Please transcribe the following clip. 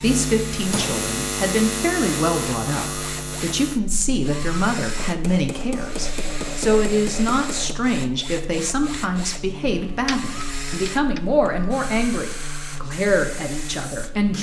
These 15 children had been fairly well brought up, but you can see that their mother had many cares, so it is not strange if they sometimes behaved badly, becoming more and more angry, glared at each other, and